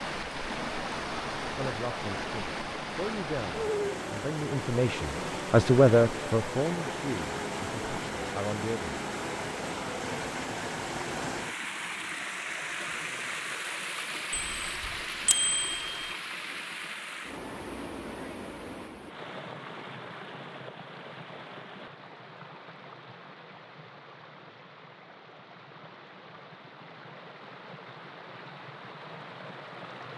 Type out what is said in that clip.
Slow you down and bring you information as to whether performance views are on the other.